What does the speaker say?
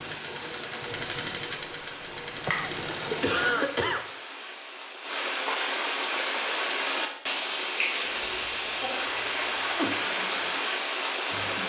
(no speech)